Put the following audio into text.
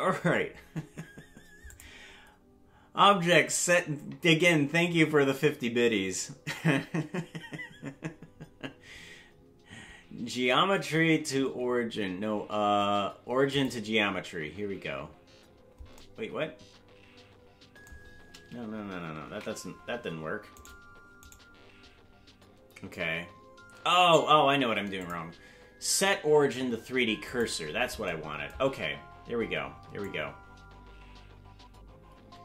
Alright. Objects set... Again, thank you for the 50 biddies. Geometry to origin. No, origin to geometry. Here we go. Wait, what? No. That didn't work. Okay. Oh, I know what I'm doing wrong. Set origin to 3D cursor. That's what I wanted. Okay. There we go.